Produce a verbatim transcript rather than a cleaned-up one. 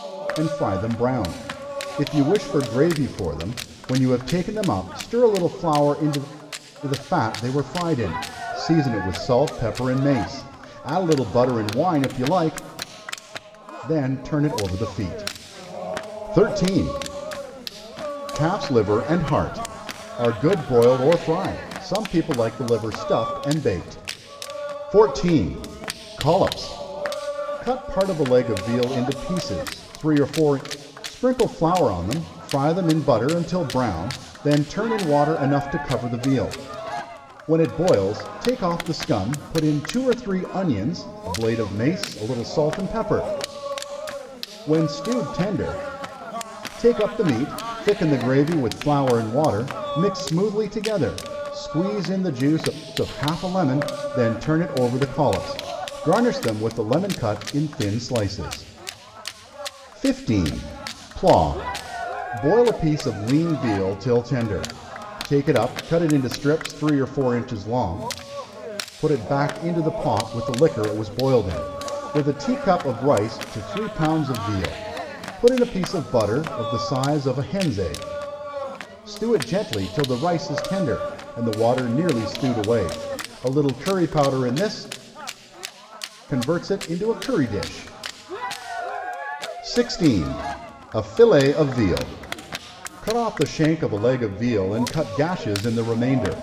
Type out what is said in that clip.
and fry them brown. If you wish for gravy for them, when you have taken them up, stir a little flour into the fat they were fried in. Season it with salt, pepper, and mace. Add a little butter and wine if you like, then turn it over the feet. thirteen. Calf's liver and heart are good broiled or fried. Some people like the liver stuffed and baked. fourteen. Collops. Cut part of a leg of veal into pieces, three or four. Sprinkle flour on them, fry them in butter until brown, then turn in water enough to cover the veal. When it boils, take off the scum, put in two or three onions, a blade of mace, a little salt and pepper. When stewed tender, take up the meat, thicken the gravy with flour and water, mix smoothly together. Squeeze in the juice of half a lemon, then turn it over the collops. Garnish them with the lemon cut in thin slices. fifteen. Plaw. Boil a piece of lean veal till tender. Take it up, cut it into strips three or four inches long. Put it back into the pot with the liquor it was boiled in, with a teacup of rice to three pounds of veal. Put in a piece of butter of the size of a hen's egg. Stew it gently till the rice is tender and the water nearly stewed away. A little curry powder in this converts it into a curry dish. sixteen. A fillet of veal. Cut off the shank of a leg of veal and cut gashes in the remainder.